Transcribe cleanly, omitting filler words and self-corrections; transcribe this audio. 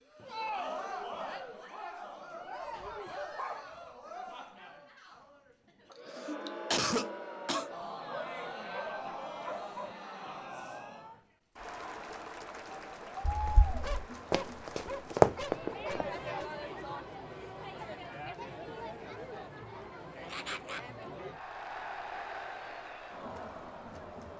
(no speech)